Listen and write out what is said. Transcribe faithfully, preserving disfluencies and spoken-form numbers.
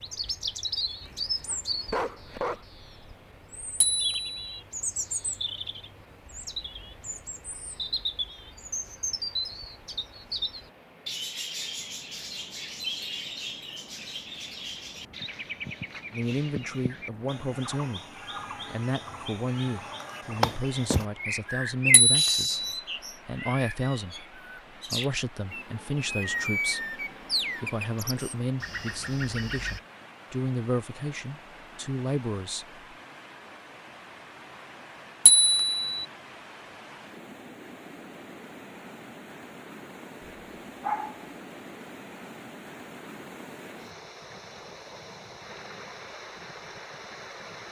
An inventory of one province only, and that for one year, when the opposing side has a thousand men with axes, and I a thousand. I'll rush at them and finish those troops. If I have a hundred men with slings in addition, during the verification, two labourers.